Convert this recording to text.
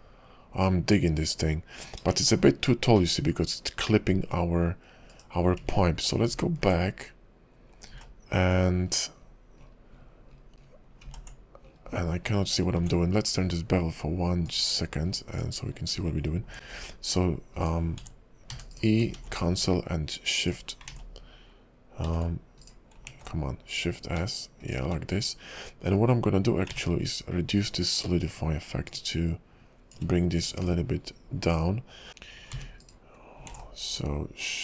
I'm digging this thing, but it's a bit too tall, you see, because it's clipping our pipe. So let's go back, and I cannot see what I'm doing. Let's turn this bevel for 1 second, and so we can see what we're doing. So E, cancel, and shift. Come on, shift S, yeah, like this. And what I'm gonna do actually is reduce this solidify effect to bring this a little bit down. So